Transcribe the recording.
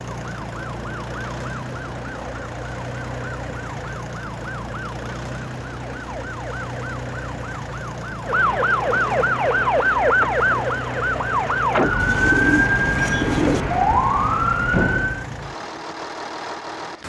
(no speech)